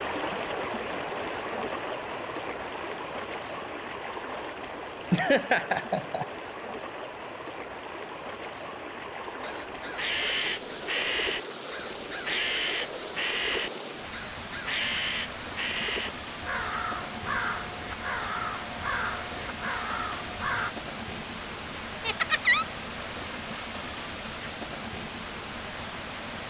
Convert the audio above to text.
(no speech)